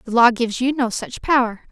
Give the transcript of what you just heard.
The law gives you no such power.